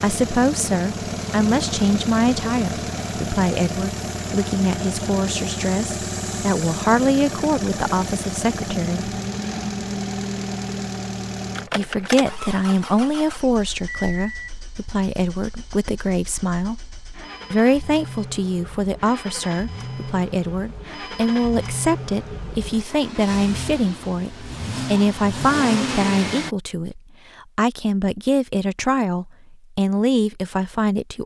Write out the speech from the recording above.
"I suppose, sir, I must change my attire," replied Edward, looking at his chorister's dress. "That will hardly accord with the office of secretary." "You forget that I am only a forester, Clara," replied Edward, with a grave smile. "Very thankful to you for the offer, sir," replied Edward, "and will accept it if you think that I am fitting for it, and if I find that I am equal to it. I can but give it a trial, and leave if I find it too